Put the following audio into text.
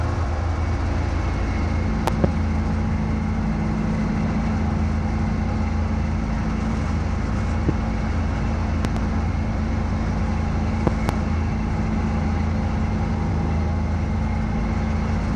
(no speech)